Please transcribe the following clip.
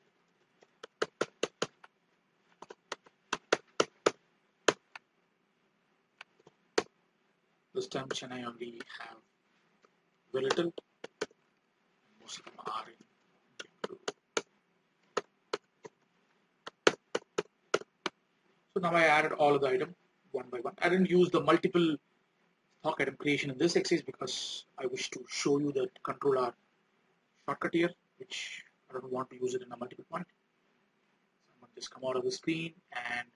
This time Chennai only have very little. Most of them are in Bengaluru. So now I added all of the items one by one. I didn't use the multiple stock item creation in this exercise because I wish to show you the control R shortcut here, which I don't want to use it in a multiple point. So I'm going to just come out of the screen and